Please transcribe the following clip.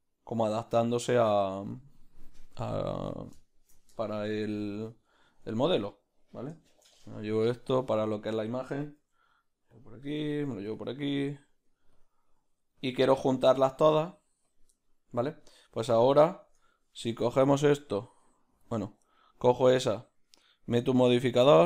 como adaptándose para el modelo, ¿vale? Me llevo esto para lo que es la imagen, por aquí, me lo llevo por aquí, y quiero juntarlas todas, ¿vale? Pues ahora, si cogemos esto, bueno, cojo esa, meto un modificador,